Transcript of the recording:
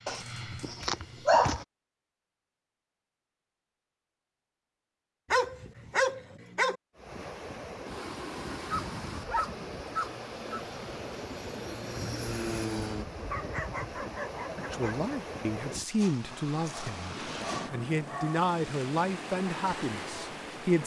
Calliope had seemed to love him, and he had denied her life and happiness. He had